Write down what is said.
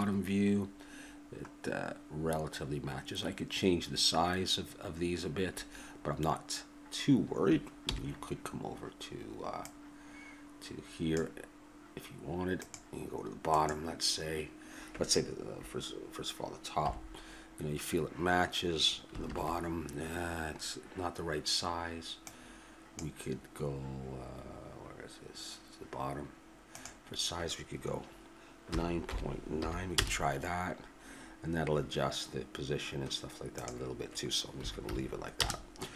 bottom view. It relatively matches. I could change the size of these a bit, but I'm not too worried. You could come over to here if you wanted. You go to the bottom. Let's say first of all the top. You know, you feel it matches the bottom. It's not the right size. We could go. Where is this? It's the bottom. For size, we could go 9.9. We could try that, and that'll adjust the position and stuff like that a little bit too. So I'm just going to leave it like that.